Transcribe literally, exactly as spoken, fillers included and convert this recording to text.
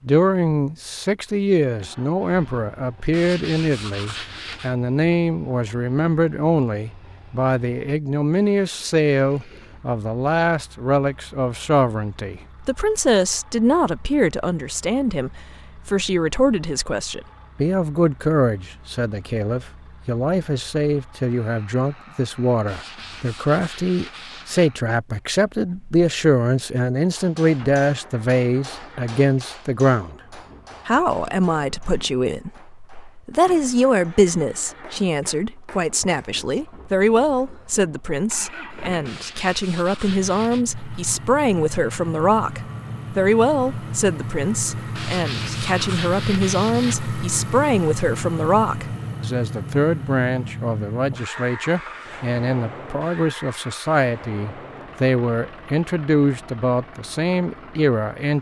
During sixty years, no emperor appeared in Italy, and the name was remembered only by the ignominious sale of the last relics of sovereignty. The princess did not appear to understand him, for she retorted his question. "Be of good courage," said the caliph. "Your life is safe till you have drunk this water." The crafty satrap accepted the assurance and instantly dashed the vase against the ground. "How am I to put you in?" "That is your business," she answered, quite snappishly. "Very well," said the prince, and, catching her up in his arms, he sprang with her from the rock. "Very well," said the prince, and, catching her up in his arms, he sprang with her from the rock. As the third branch of the legislature, and in the progress of society, they were introduced about the same era into